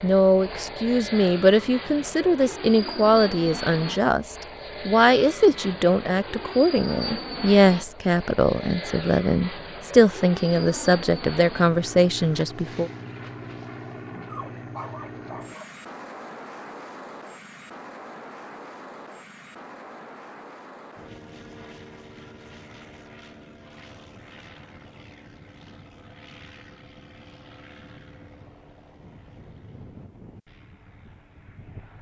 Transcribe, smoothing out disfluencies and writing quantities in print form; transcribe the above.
No, excuse me, but if you consider this inequality is unjust, why is it you don't act accordingly? Yes, capital, answered Levin, still thinking of the subject of their conversation just before.